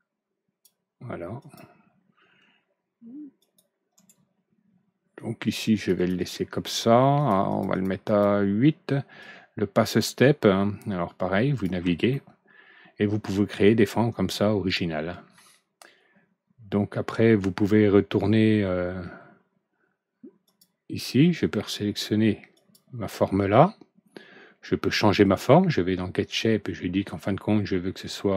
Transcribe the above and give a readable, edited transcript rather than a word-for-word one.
Voilà. Donc ici, je vais le laisser comme ça. On va le mettre à 8. Le pass step, alors pareil, vous naviguez. Et vous pouvez créer des formes comme ça, originales. Donc après, vous pouvez retourner ici. Je peux sélectionner ma forme là. Je peux changer ma forme. Je vais dans Get Shape et je dis qu'en fin de compte, je veux que ce soit